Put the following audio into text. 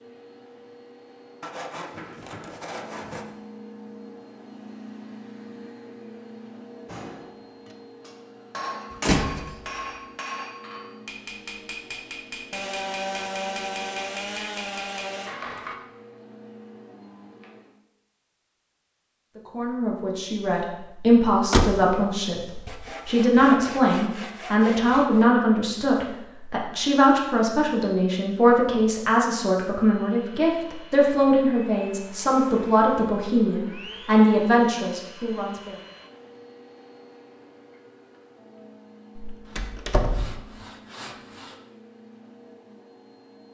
The corner of which she read "Imposte de la Planchette." She did not explain, and the child would not have understood, that she vouched for a special donation for the case as a sort of commemorative gift. There flowed in her veins some of the blood of the bohemian and the adventuress who runs barefoot.